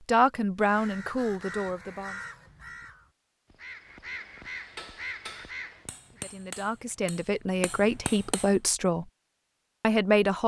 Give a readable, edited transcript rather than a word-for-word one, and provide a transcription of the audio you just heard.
Dark and brown and cool, the door of the barn. But in the darkest end of it lay a great heap of oat straw. I had made a